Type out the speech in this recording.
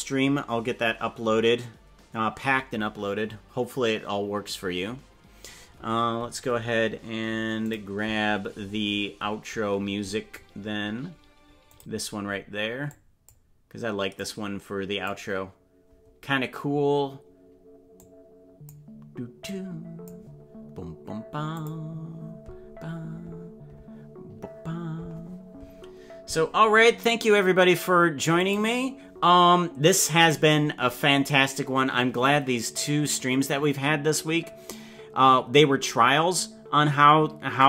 stream, I'll get that uploaded, packed and uploaded. Hopefully it all works for you. Let's go ahead and grab the outro music then. This one right there, because I like this one for the outro. Kind of cool. So, alright, thank you everybody for joining me. This has been a fantastic one. I'm glad these 2 streams that we've had this week, they were trials on how